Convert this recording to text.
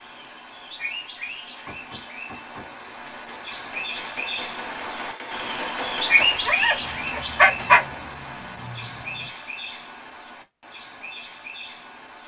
(no speech)